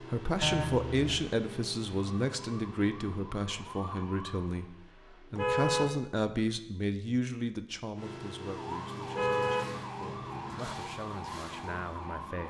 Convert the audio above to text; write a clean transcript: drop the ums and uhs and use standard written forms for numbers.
Her passion for ancient edifices was next in degree to her passion for Henry Tilney, and castles and abbeys made usually the charm of those refuge. You must have shown as much now in my face.